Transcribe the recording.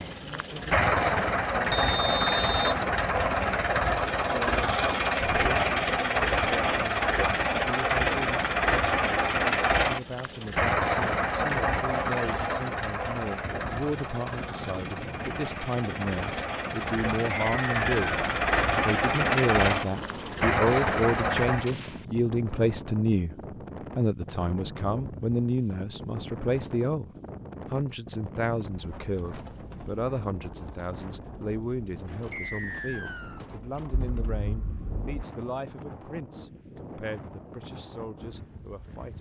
The War Department decided that this kind of noise would do more harm than good. They did not realise that the old order changeth, yielding place to new, and that the time was come when the new nurse must replace the old. Hundreds and thousands were killed, but other hundreds and thousands lay wounded and helpless on the field. With London in the rain, meets the life of a prince compared with the British soldiers who are fighting